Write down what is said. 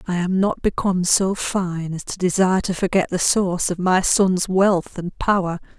I am not become so fine as to desire to forget the source of my son's wealth and power,